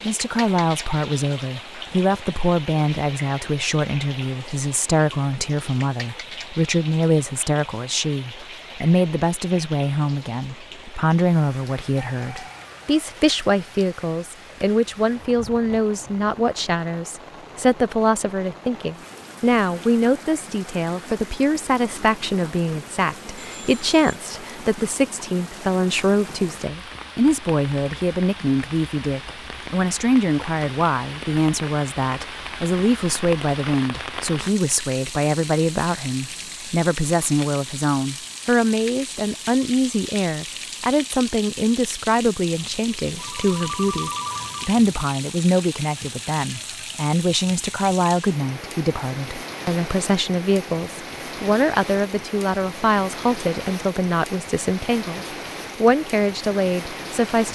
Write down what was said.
Mr. Carlyle's part was over. He left the poor band exiled to a short interview with his hysterical and tearful mother, Richard nearly as hysterical as she, and made the best of his way home again, pondering over what he had heard. These fishwife vehicles, in which one feels one knows not what shadows, set the philosopher to thinking. Now, we note this detail for the pure satisfaction of being exact. It chanced that the 16th fell on Shrove Tuesday. In his boyhood, he had been nicknamed Leafy Dick, and when a stranger inquired why, the answer was that, as a leaf was swayed by the wind, so he was swayed by everybody about him, never possessing a will of his own. Her amazed and uneasy air added something indescribably enchanting to her beauty. Depend upon it, it was nobody connected with them, and wishing Mr. Carlyle good night, he departed. In a procession of vehicles, one or other of the two lateral files halted until the knot was disentangled. One carriage delayed sufficed